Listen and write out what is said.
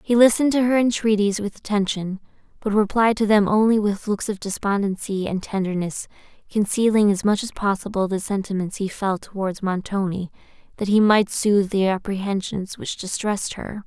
He listened to her entreaties with attention, but replied to them only with looks of despondency and tenderness, concealing as much as possible the sentiments he felt towards Montoni, that he might soothe the apprehensions which distressed her.